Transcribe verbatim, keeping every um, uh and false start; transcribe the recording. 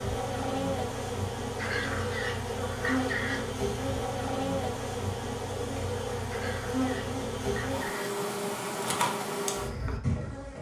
(no speech)